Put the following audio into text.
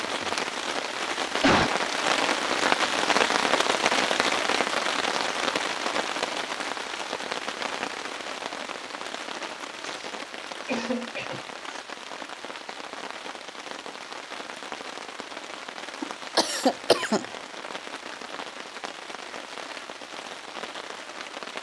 (no speech)